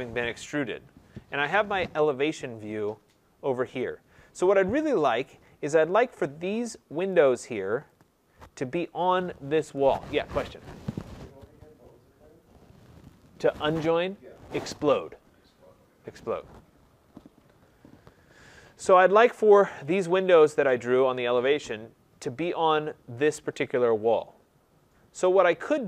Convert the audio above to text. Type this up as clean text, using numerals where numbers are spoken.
been extruded. And I have my elevation view over here. So what I'd really like is I'd like for these windows here to be on this wall. Yeah, question? To unjoin? Explode. Explode. So I'd like for these windows that I drew on the elevation to be on this particular wall. So what I could